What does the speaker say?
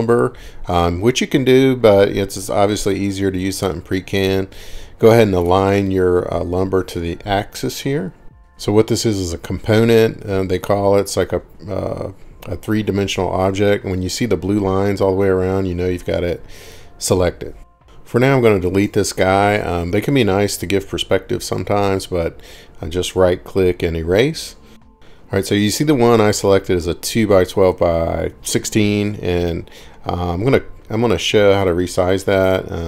number, which you can do, but it's obviously easier to use something pre-canned. Go ahead and align your lumber to the axis here. So what this is a component, they call it. It's like a three-dimensional object. And when you see the blue lines all the way around, you know you've got it selected. For now, I'm going to delete this guy. They can be nice to give perspective sometimes, but just right-click and erase. All right, so you see the one I selected is a 2x12 by 16, and I'm gonna show how to resize that.